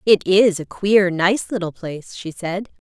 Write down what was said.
"It is a queer, nice little place," she said.